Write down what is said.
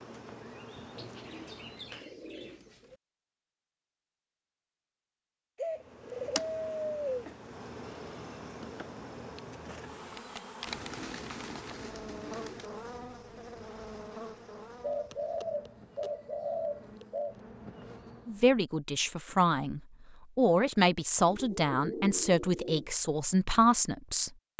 Very good dish for frying, or it may be salted down and served with egg sauce and parsnips.